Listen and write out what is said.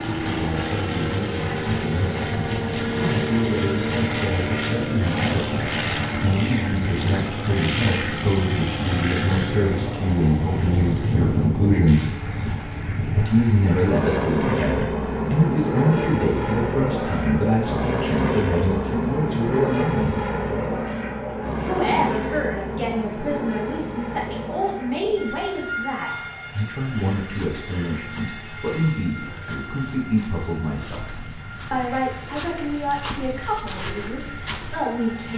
Those which may be of most service to you in helping you to your conclusions. But he has never let us get together, and it was only today for the first time that I saw a chance of having a few words with her alone. Who ever heard of getting a prisoner loose in such old-maidy way as that? I tried one or two explanations, but indeed, I was completely puzzled myself. By right, I reckon we ought to be a couple of leaders. We can't